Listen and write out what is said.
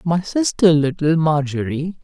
My sister little Marjorie